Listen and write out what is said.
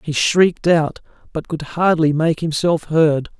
He shrieked out, but could hardly make himself heard.